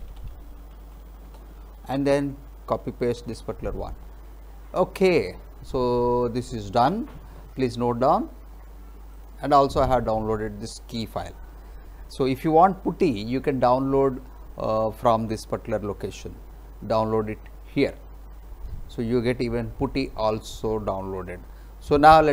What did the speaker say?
and then copy paste this particular one. Okay, so this is done. Please note down, and also I have downloaded this key file. So if you want putty, you can download from this particular location, download it here. So you get even putty also downloaded. So now